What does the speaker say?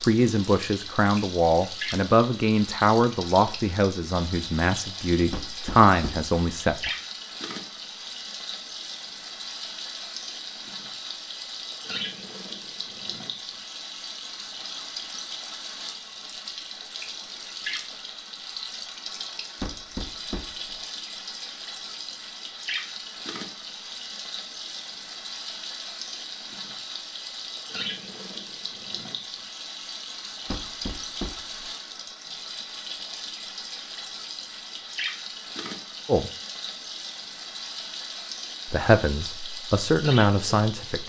Trees and bushes crowned the wall, and above again towered the lofty houses on whose massive beauty time has only set. The heavens, a certain amount of scientific